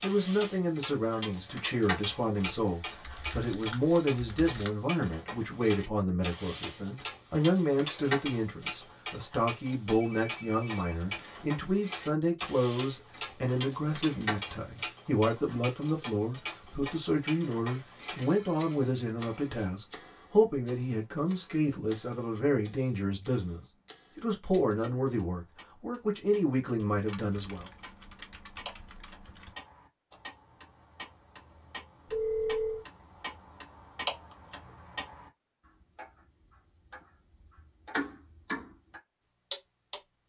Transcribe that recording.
There was nothing in the surroundings to cheer a desponding soul, but it was more than his dismal environment which weighed upon the medical assistant. A young man stood at the entrance, a stocky, bull-necked young miner, in tweed Sunday clothes and an aggressive necktie. He wiped the blood from the floor, put the surgery in order, and went on with his interrupted task, hoping that he had come scatheless out of a very dangerous business. It was poor and unworthy work which any weakling might have done as well.